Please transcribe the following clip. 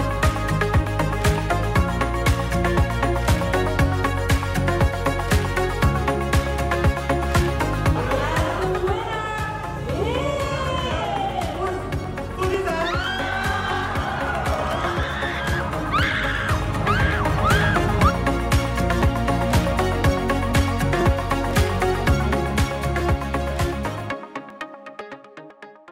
(no speech)